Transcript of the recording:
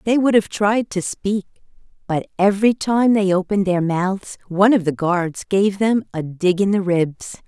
They would have tried to speak, but every time they opened their mouths, one of the guards gave them a dig in the ribs.